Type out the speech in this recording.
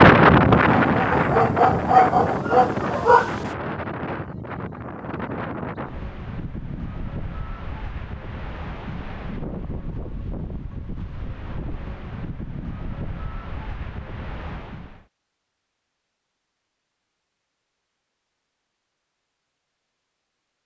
(no speech)